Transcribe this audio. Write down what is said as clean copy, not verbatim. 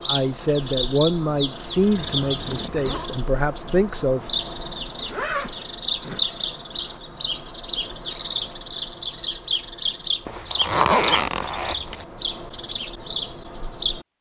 I said that one might seem to make mistakes, and perhaps think so.